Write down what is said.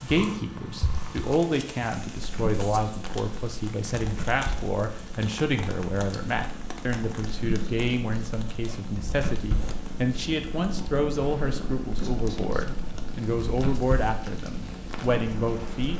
gatekeepers do all they can to destroy the life of poor Pussy by setting traps for her and shooting her wherever met, either in the pursuit of game or in some case of necessity, and she at once throws all her scruples overboard, and goes overboard after them, wetting both feet